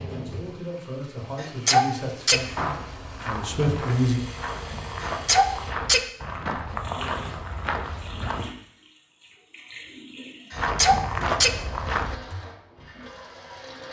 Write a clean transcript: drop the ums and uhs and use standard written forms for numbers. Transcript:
Let's walk it up first. The height is really satisfactory. Swift and easy.